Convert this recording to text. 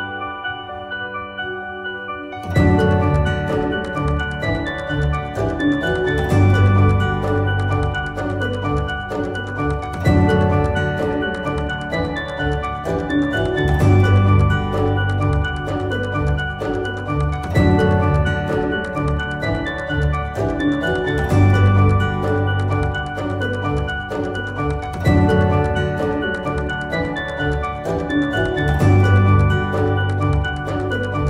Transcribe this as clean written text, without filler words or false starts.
(no speech)